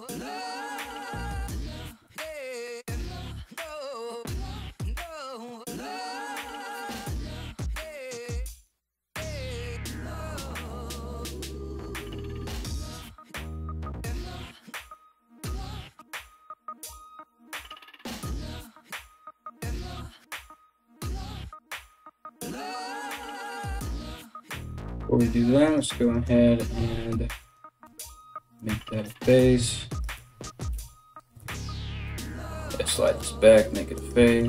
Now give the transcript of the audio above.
Before we do that, let's go ahead and make that a phase. Let's slide this back, make it a phase.